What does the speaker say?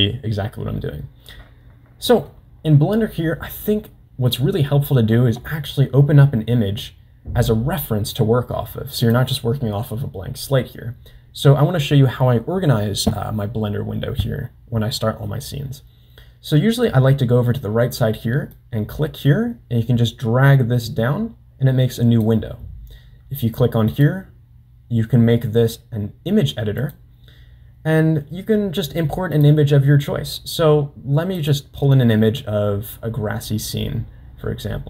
exactly what I'm doing. So in Blender here, I think what's really helpful to do is actually open up an image as a reference to work off of. So you're not just working off of a blank slate here. So I want to show you how I organize my Blender window here when I start all my scenes. So usually I like to go over to the right side here and click here, and you can just drag this down and it makes a new window. If you click on here, you can make this an image editor, and you can just import an image of your choice. So let me just pull in an image of a grassy scene, for example.